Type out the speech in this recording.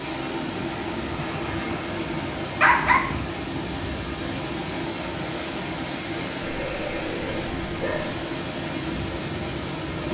(no speech)